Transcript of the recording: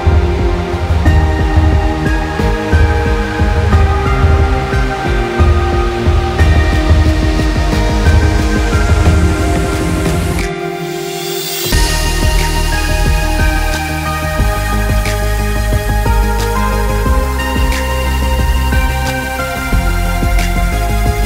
(no speech)